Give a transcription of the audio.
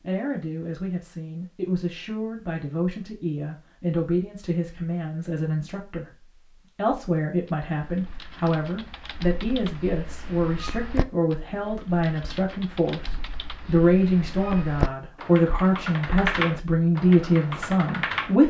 In Eridu, as we have seen, it was assured by devotion to Ea and obedience to his commands as an instructor. Elsewhere it might happen, however, that Ea's gifts were restricted or withheld by an obstructing force, the raging storm god, or the parching pestilence-bringing deity of the sun. With